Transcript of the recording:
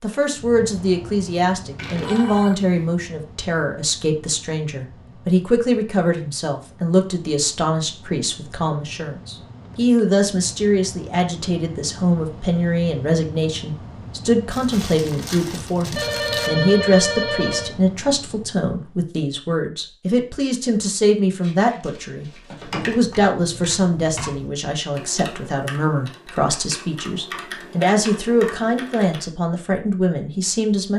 The first words of the ecclesiastic, an involuntary motion of terror escaped the stranger, but he quickly recovered himself and looked at the astonished priest with calm assurance. He who thus mysteriously agitated this home of penury and resignation stood contemplating the group before him. Then he addressed the priest in a trustful tone with these words: "If it pleased him to save me from that butchery, it was doubtless for some destiny which I shall accept without a murmur." Crossed his features, and as he threw a kind glance upon the frightened women, he seemed as much